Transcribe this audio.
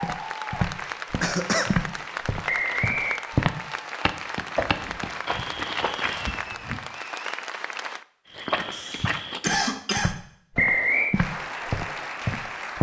(no speech)